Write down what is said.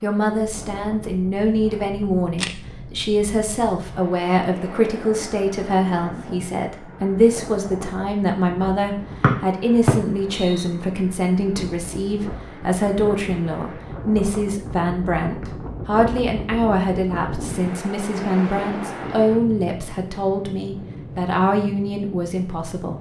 Your mother stands in no need of any warning. She is herself aware of the critical state of her health, he said, and this was the time that my mother had innocently chosen for consenting to receive as her daughter-in-law, Mrs. Van Brandt. Hardly an hour had elapsed since Mrs. Van Brandt's own lips had told me that our union was impossible.